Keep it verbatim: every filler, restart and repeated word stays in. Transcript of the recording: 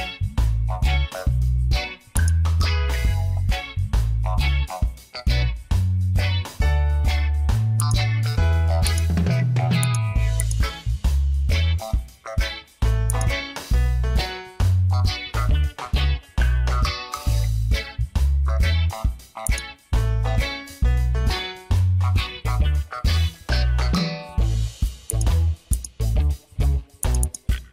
(no speech)